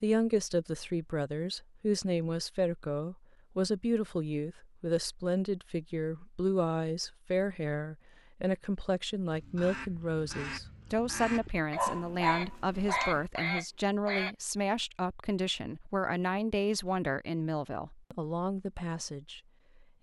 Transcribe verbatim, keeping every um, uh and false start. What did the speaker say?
The youngest of the three brothers, whose name was Ferko, was a beautiful youth, with a splendid figure, blue eyes, fair hair, and a complexion like milk and roses. Doe's sudden appearance in the land of his birth and his generally smashed-up condition were a nine days' wonder in Millville. Along the passage,